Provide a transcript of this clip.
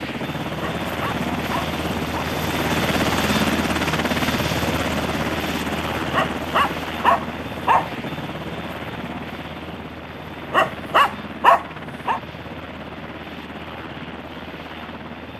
(no speech)